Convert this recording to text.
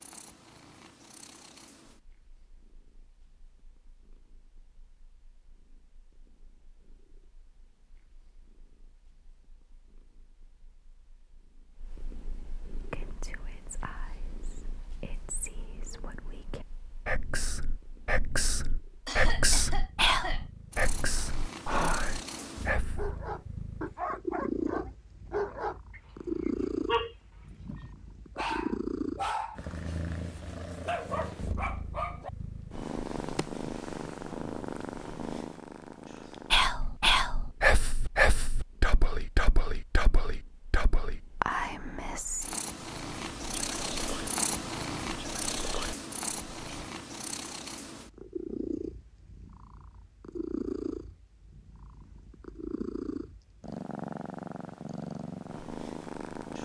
Into its eyes, it sees what we can. X, X, X, L, X, I, F. L, L, F, F, doubly, doubly, doubly, doubly. I miss you.